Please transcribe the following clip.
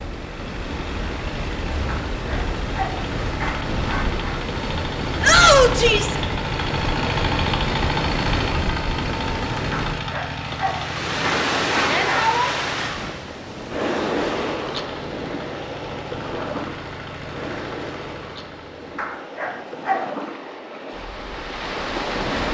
Oh, jeez!